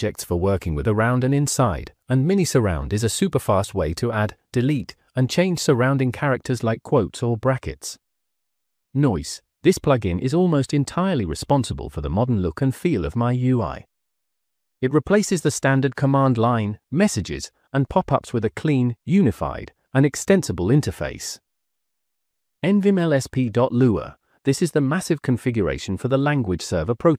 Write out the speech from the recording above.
objects for working with around and inside, and Mini Surround is a super fast way to add, delete, and change surrounding characters like quotes or brackets. Noise. This plugin is almost entirely responsible for the modern look and feel of my UI. It replaces the standard command line, messages, and pop-ups with a clean, unified, and extensible interface. NVIM LSP.Lua. This is the massive configuration for the language server protocol.